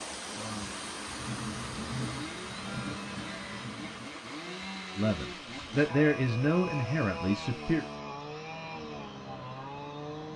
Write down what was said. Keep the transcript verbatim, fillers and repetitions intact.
eleven. That there is no inherently superior